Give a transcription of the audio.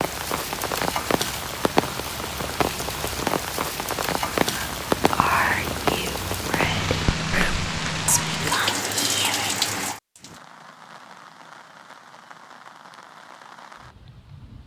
(no speech)